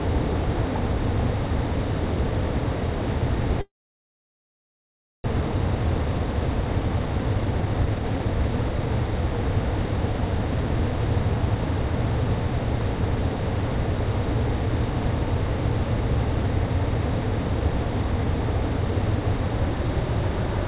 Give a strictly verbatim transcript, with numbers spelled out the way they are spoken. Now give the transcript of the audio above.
(no speech)